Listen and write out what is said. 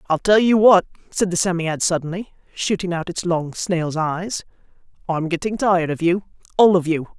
"I'll tell you what," said the Psammead suddenly, shooting out its long snail's eyes. "I'm getting tired of you. All of you.